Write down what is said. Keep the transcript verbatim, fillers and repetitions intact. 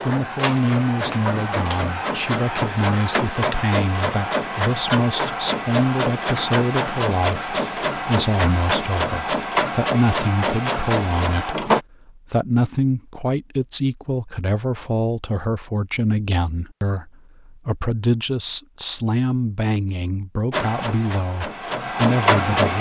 When the forenoon was nearly gone, she recognized with a pang that this most splendid episode of her life was almost over, that nothing could prolong it, that nothing quite its equal could ever fall to her fortune again. A prodigious slam-banging broke out below, and everybody